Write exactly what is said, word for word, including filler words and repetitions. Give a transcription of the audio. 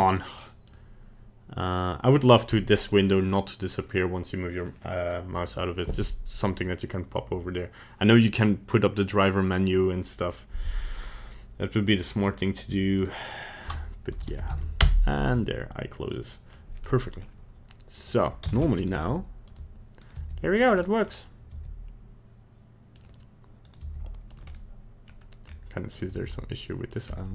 on. Uh, I would love to this window not to disappear once you move your uh, mouse out of it. Just something that you can pop over there. I know you can put up the driver menu and stuff. That would be the smart thing to do. But yeah, and there, eye closes perfectly. So normally now, there we go, that works. Kind of see there's some issue with this. Um,